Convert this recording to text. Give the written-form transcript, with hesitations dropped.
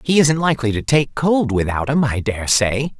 He isn't likely to take cold without 'em, I dare say.